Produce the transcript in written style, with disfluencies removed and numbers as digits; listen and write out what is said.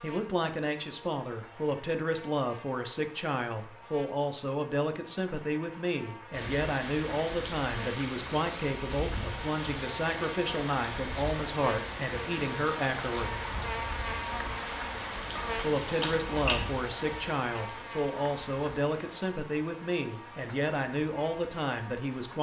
He looked like an anxious father, full of tenderest love for a sick child, full also of delicate sympathy with me, and yet I knew all the time that he was quite capable of plunging the sacrificial knife in Alma's heart and of eating her afterward. Full of tenderest love for a sick child, full also of delicate sympathy with me, and yet I knew all the time that he was quite